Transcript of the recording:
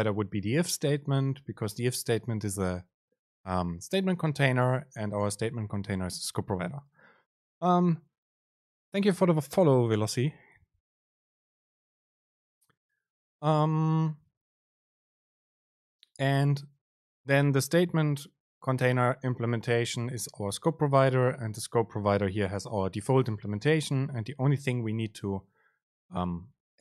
That would be the if statement, because the if statement is a statement container, and our statement container is a scope provider. Thank you for the follow, Veloci. And then the statement container implementation is our scope provider, and the scope provider here has our default implementation, and the only thing we need to